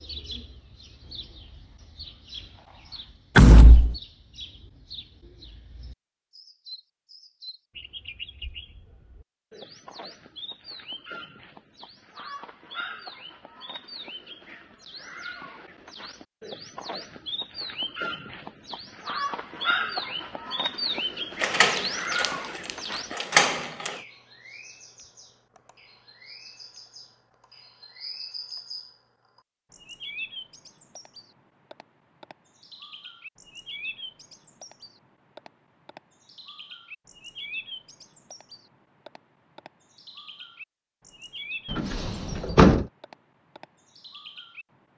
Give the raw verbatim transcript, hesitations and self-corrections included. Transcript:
(no speech)